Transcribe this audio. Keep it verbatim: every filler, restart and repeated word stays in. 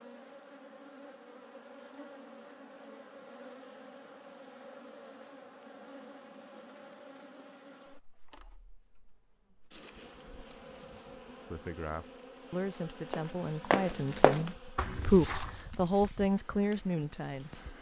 Lithograph. Lures into the temple and quietens him. Poof. The whole thing's clear as noontide.